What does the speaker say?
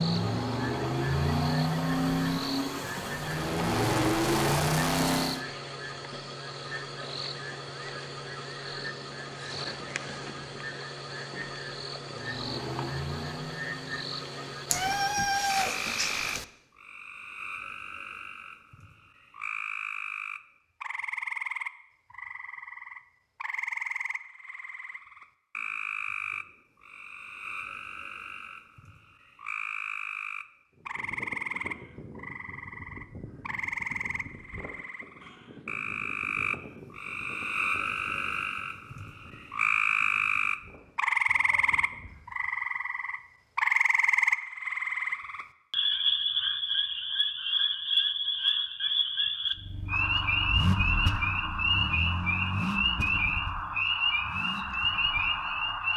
(no speech)